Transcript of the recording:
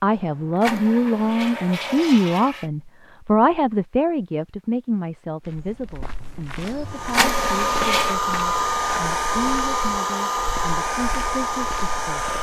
I have loved you long and seen you often, for I have the fairy gift of making myself invisible, and there at the palace gates stood Percinet, and the queen his mother, and the princesses his sisters.